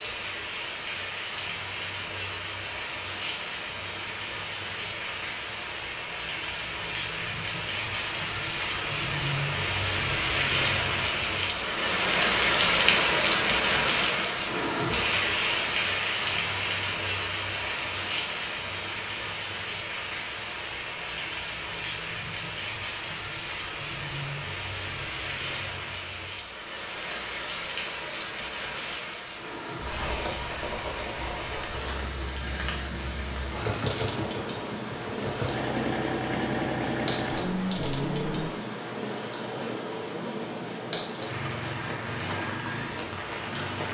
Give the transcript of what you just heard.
(no speech)